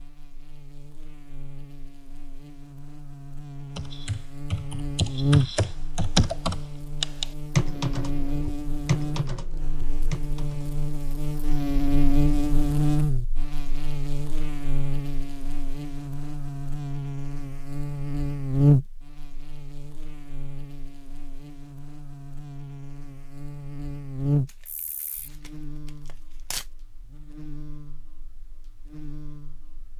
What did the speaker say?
(no speech)